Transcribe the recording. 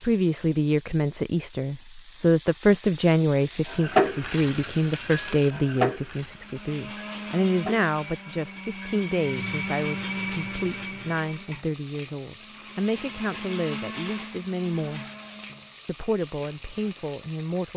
Previously, the year commenced at Easter, so that the 1st of January 1563 became the first day of the year 1563. And it is now but just 15 days since I was complete 39 years old, and make account to live at least as many more, supportable and painful and immortal